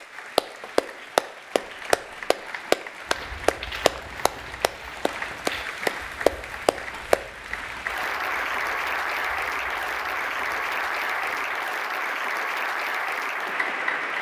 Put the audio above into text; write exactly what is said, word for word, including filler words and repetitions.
(no speech)